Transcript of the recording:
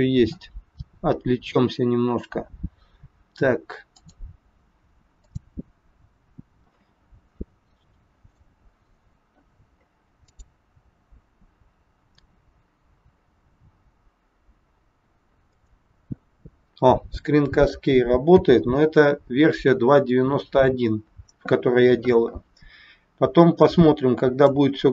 есть. Отвлечемся немножко. Так. О, скринкаст-кей работает, но это версия 2.91, в которой я делаю. Потом посмотрим, когда будет все